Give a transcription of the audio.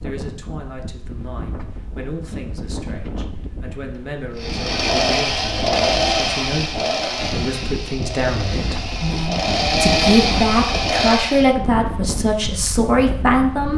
There is a twilight of the mind, when all things are strange, and when the memory is open, we must put things down a bit. To give back treasure like that for such a sorry phantom?